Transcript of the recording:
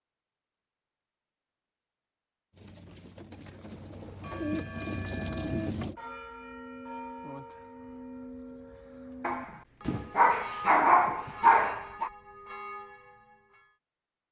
(no speech)